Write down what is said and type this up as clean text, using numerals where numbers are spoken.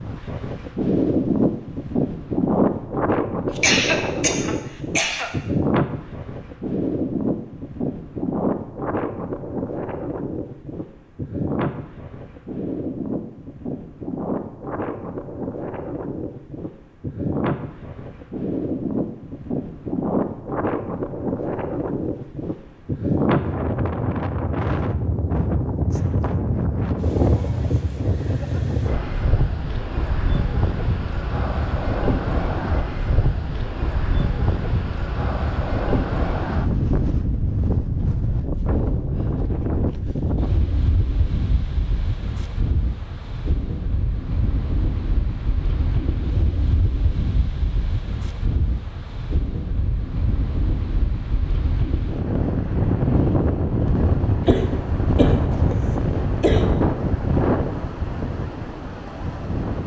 (no speech)